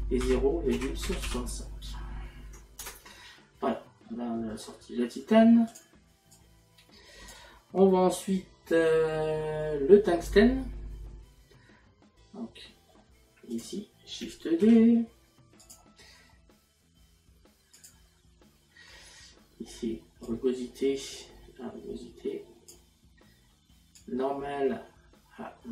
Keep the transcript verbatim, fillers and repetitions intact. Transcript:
et zéro virgule cent soixante-cinq. Voilà, là on a sorti la titane. On va ensuite euh, le tungstène. Donc ici, Shift D. Ici, rugosité, ah, rugosité normale. Ah,